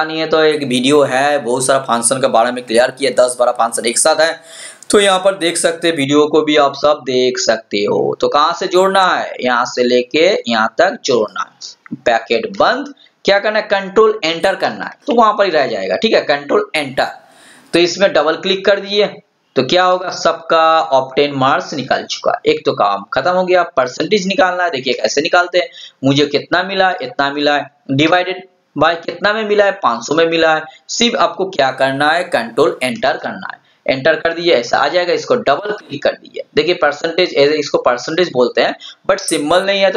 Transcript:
नहीं है तो एक वीडियो है, बहुत सारा फंक्शन के बारे में क्लियर किया, 10-12 फंक्शन एक साथ है, तो यहाँ पर देख सकते हैं, वीडियो को भी आप सब देख सकते हो। तो कहाँ से जोड़ना है, यहाँ से लेके यहाँ तक जोड़ना है, पैकेट बंद, क्या करना है, कंट्रोल एंटर करना है, तो वहां पर ही रह जाएगा, ठीक है, कंट्रोल एंटर। तो इसमें डबल क्लिक कर दिए तो क्या होगा, सबका ऑब्टेन मार्क्स निकल चुका, एक तो काम खत्म हो गया। परसेंटेज निकालना है, देखिए कैसे निकालते हैं, मुझे कितना मिला, इतना मिला है, डिवाइडेड बाय कितना में मिला है, 500 में मिला है। सिर्फ आपको क्या करना है, कंट्रोल एंटर करना है, एंटर कर दिए ऐसा आ जाएगा, इसको डबल क्लिक कर दीजिए। देखिए परसेंटेज, इसको परसेंटेज बोलते हैं बट सिंबल नहीं है तो